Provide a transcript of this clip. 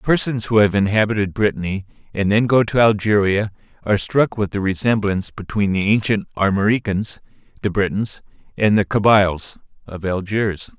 Persons who have inhabited Brittany and then go to Algeria are struck with the resemblance between the ancient Armoricans, the Britons, and the Kabyles of Algiers.